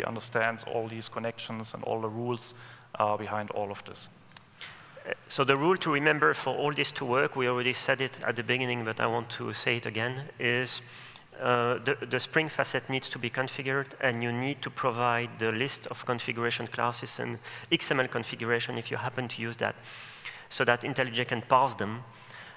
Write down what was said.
understands all these connections and all the rules behind all of this. So the rule to remember for all this to work, we already said it at the beginning, but I want to say it again, is the Spring Facet needs to be configured, and you need to provide the list of configuration classes and XML configuration if you happen to use that, so that IntelliJ can parse them